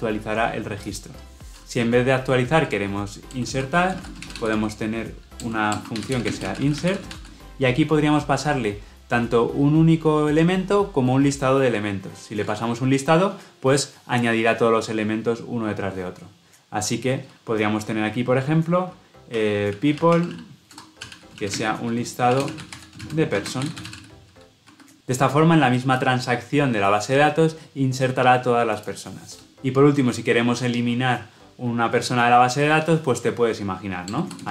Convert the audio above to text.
actualizará el registro. Si en vez de actualizar queremos insertar, podemos tener una función que sea insert y aquí podríamos pasarle tanto un único elemento como un listado de elementos. Si le pasamos un listado, pues añadirá todos los elementos uno detrás de otro. Así que podríamos tener aquí, por ejemplo, people, que sea un listado de person. De esta forma, en la misma transacción de la base de datos, insertará a todas las personas. Y por último, si queremos eliminar una persona de la base de datos, pues te puedes imaginar, ¿no?